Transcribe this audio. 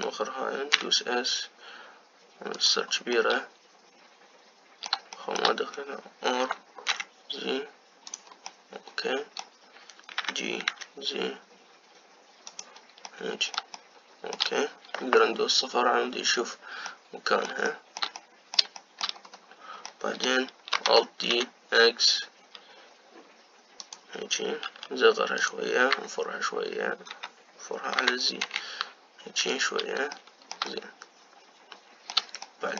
واخرها ندوس اس نصها كبيرة ما دخلنا ار زي اوكي جي زي هيك اوكي نقدر ندوس صفر عندي نشوف مكانها بعدين Alt D X هيجي نصغرها شوية نفرها شوية نفرها على زي هيجي شوية زين بعدين